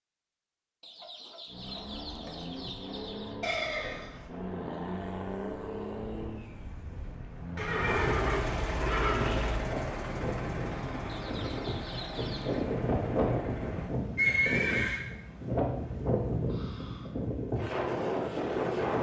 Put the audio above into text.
(no speech)